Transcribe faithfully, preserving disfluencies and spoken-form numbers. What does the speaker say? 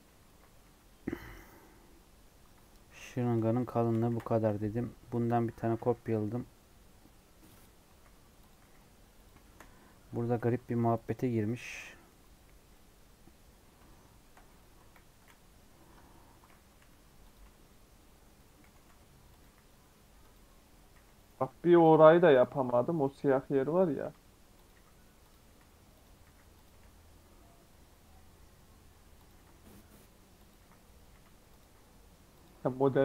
Şırınganın kalınlığı bu kadar dedim. Bundan bir tane kopyaladım. Burada garip bir muhabbete girmiş. Bak bir orayı da yapamadım. O siyah yer var ya. Model